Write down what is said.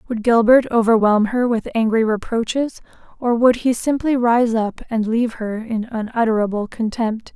Would Gilbert overwhelm her with angry reproaches, or would he simply rise up and leave her in unutterable contempt?